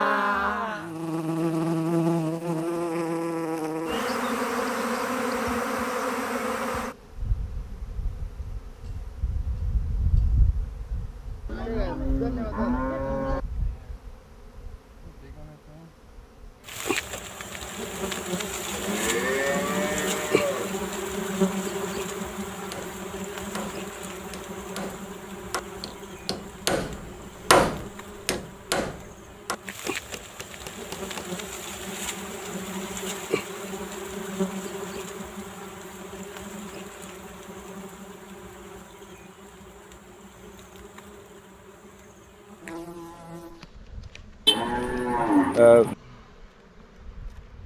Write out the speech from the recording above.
(no speech)